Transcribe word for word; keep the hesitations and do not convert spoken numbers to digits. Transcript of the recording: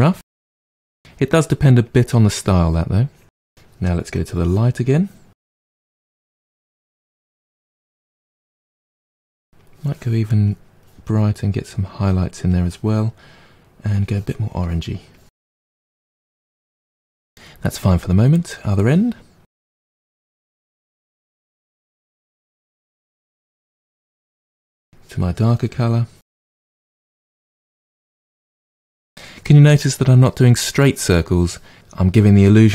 enough. It does depend a bit on the style, that though. Now let's go to the light again. Might go even brighter and get some highlights in there as well, and go a bit more orangey. That's fine for the moment. Other end. To my darker colour. Can you notice that I'm not doing straight circles? I'm giving the illusion